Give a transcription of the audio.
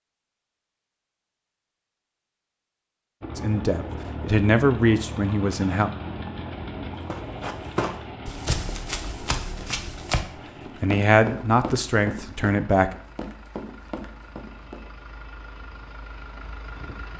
In depth it had never reached when he was in hell, and he had not the strength to turn it back.